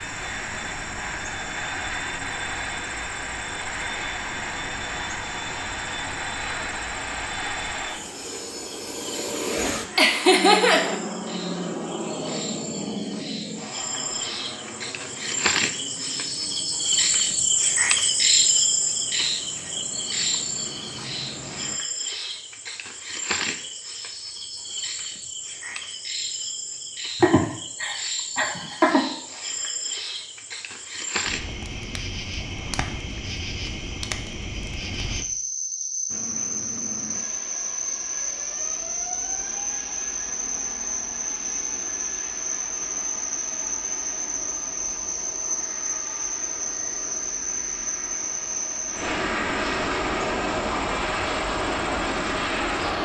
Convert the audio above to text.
(no speech)